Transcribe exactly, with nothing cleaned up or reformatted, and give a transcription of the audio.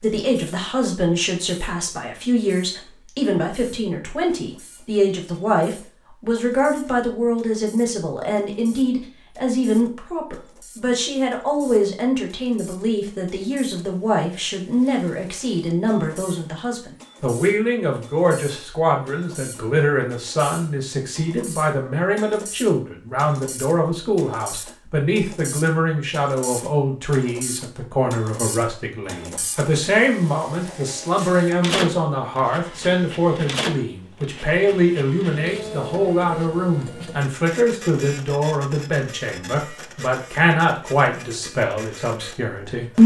that the age of the husband should surpass by a few years, even by fifteen or twenty, the age of the wife, was regarded by the world as admissible, and indeed as even proper. But she had always entertained the belief that the years of the wife should never exceed in number those of the husband. The wheeling of gorgeous squadrons that glitter in the sun is succeeded by the merriment of children round the door of a schoolhouse, beneath the glimmering shadow of old trees at the corner of a rustic lane. At the same moment, the slumbering embers on the hearth send forth a gleam, which palely illuminates the whole outer room, and flickers through the door of the bedchamber, but cannot quite dispel its obscurity.